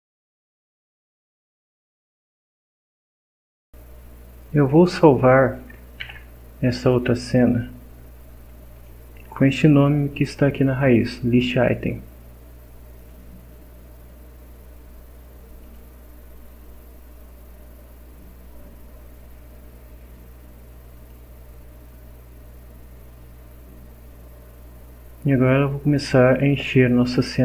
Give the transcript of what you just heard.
Eu vou salvar essa outra cena com este nome que está aqui na raiz, list item. E agora eu vou começar a encher nossa cena